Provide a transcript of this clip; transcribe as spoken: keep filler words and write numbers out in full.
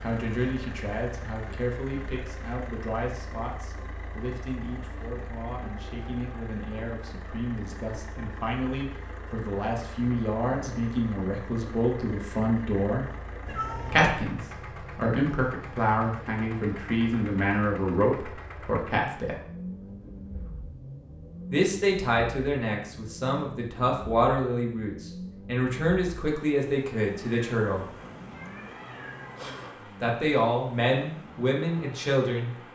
How gingerly she treads, how carefully picks out the driest spots, lifting each forepaw and shaking it with an air of supreme disgust, and finally, for the last few yards, making a reckless bolt to the front door. Catkins are imperfect flowers hanging from trees in the manner of a rope for a cat's death. This they tied to their necks with some of the tough water lily roots, and returned as quickly as they could to the turtle. That they all, men, women, and children,